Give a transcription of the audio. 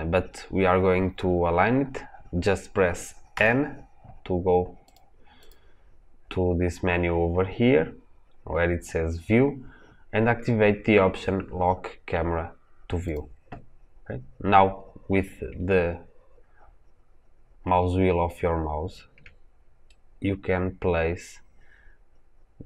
but we are going to align it. Just press N to go to this menu over here where it says view, and activate the option lock camera to view. Okay. Now with the mouse wheel of your mouse you can place